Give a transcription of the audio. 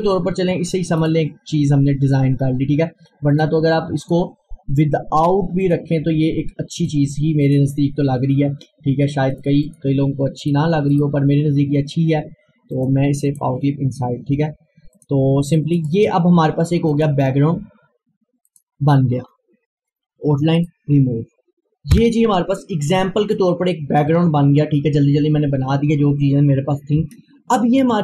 तौर पर चलें, इससे ही समझ लें एक चीज़ हमने डिज़ाइन कर ली, ठीक है। वरना तो अगर आप इसको विदाउट भी रखें तो ये एक अच्छी चीज़ ही मेरे नज़दीक तो लग रही है, ठीक है। शायद कई लोगों को अच्छी ना लग रही हो, पर मेरे नज़दीक ये अच्छी है, तो मैं इसे पावर क्लिप इनसाइड, ठीक है। तो सिंपली ये अब हमारे पास एक हो गया बैकग्राउंड बन गया, आउटलाइन रिमूव, ये जी हमारे पास एग्जाम्पल के तौर पर एक बैकग्राउंड बन गया, ठीक है। जल्दी जल्दी मैंने बना दिया जो चीज़ें मेरे पास थी। अब ये हमारे